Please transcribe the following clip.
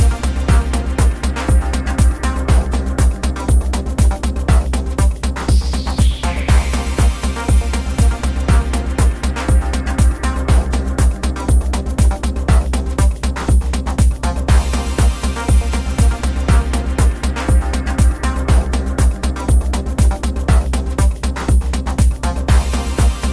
(no speech)